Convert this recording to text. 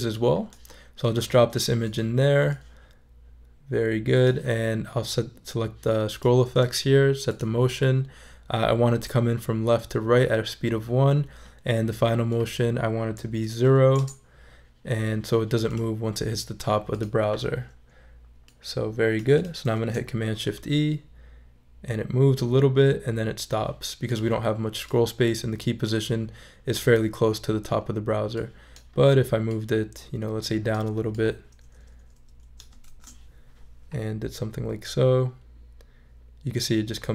as well. So I'll just drop this image in there. Very good. And I'll select the scroll effects here, set the motion. I want it to come in from left to right at a speed of 1. And the final motion, I want it to be 0. And so it doesn't move once it hits the top of the browser. So very good. So now I'm going to hit Command-Shift-E. And it moves a little bit and then it stops because we don't have much scroll space and the key position is fairly close to the top of the browser. But if I moved it, let's say down a little bit and did something like so, you can see it just comes